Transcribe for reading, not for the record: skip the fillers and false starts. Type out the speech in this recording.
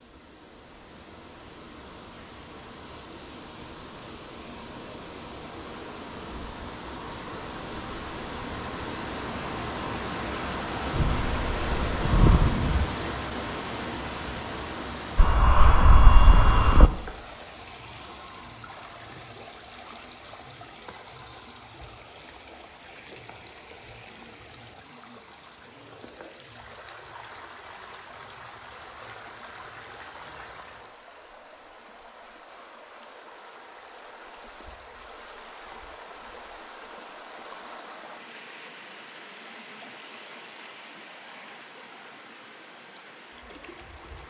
(no speech)